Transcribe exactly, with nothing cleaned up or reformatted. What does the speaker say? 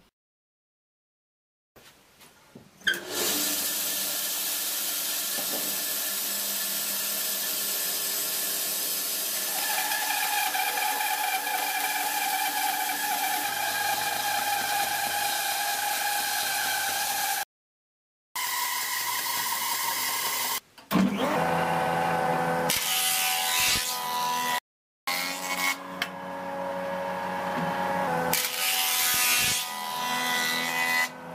(no speech)